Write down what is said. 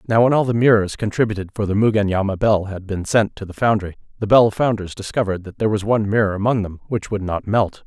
Now when all the mirrors contributed for the Muganyama bell had been sent to the foundry, the bell founders discovered that there was one mirror among them which would not melt.